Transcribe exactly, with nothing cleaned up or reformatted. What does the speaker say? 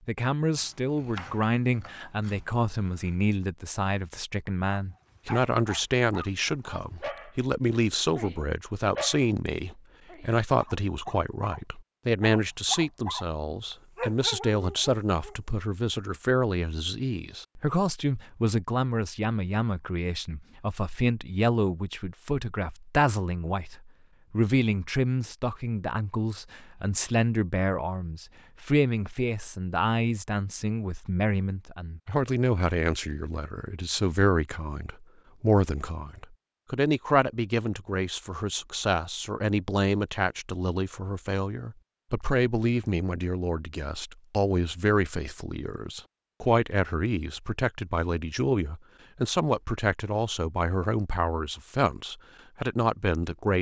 The cameras still were grinding, and they caught him as he kneeled at the side of the stricken man. "He cannot understand that he should come. He let me leave Silverbridge without seeing me, and I thought that he was quite right." They had managed to seat themselves, and Missus Dale had said enough to put her visitor fairly at his ease. Her costume was a glamorous yama-yama creation of a faint yellow which would photograph dazzling white, revealing trim stockinged ankles and slender bare arms, framing face and eyes dancing with merriment. And I hardly know how to answer your letter. It is so very kind, more than kind. Could any credit be given to Grace for her success, or any blame attached to Lily for her failure? But pray believe me, my dear Lord De Guest, always very faithfully yours. Quite at her ease, protected by Lady Julia, and somewhat protected also by her own powers of fence, had it not been that Grace